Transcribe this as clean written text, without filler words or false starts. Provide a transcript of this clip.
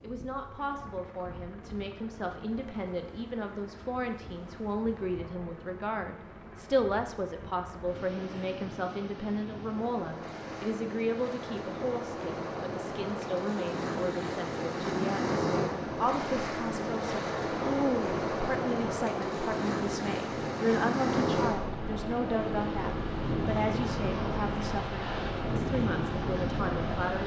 It was not possible for him to make himself independent even of those Florentines who only greeted him with regard. Still less was it possible for him to make himself independent of Romola. It is agreeable to keep a whole skin, but the skin still remains an organ sensitive to the atmosphere. All of this caused Phil such partly excitement, partly dismay. You're an unlucky child, there's no doubt about that. But as you say, we'll have the supper now. It's 3 months before the time of flattery